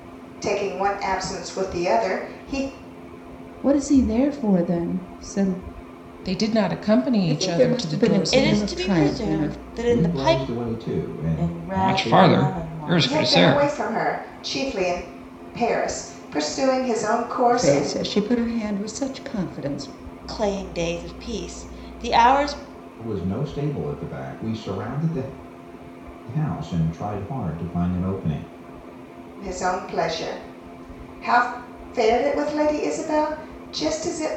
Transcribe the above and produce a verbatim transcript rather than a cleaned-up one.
taking one absence with the other, he... What is he there for, then? So they did not accompany each other to the doors. It is to be presumed that in the pipe... Much farther. Yours could have been away from her, chiefly in Paris, pursuing his own course. And says she put her hand with such confidence. Claying days of peace. The hours... There was no stable at the back. We surrounded the house and tried hard to find an opening. His own pleasure. How fared it with Lady Isabel? Just as it